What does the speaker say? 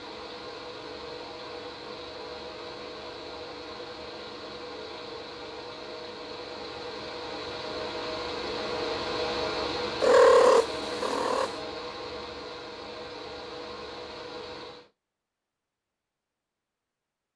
(no speech)